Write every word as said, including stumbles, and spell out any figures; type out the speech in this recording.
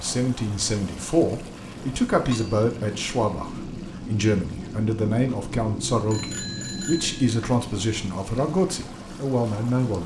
seventeen seventy-four, he took up his abode at Schwabach in Germany under the name of Count Sorokin, which is a transposition of Ragozzi, a well-known noble.